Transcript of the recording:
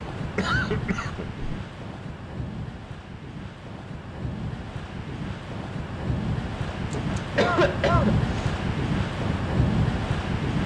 (no speech)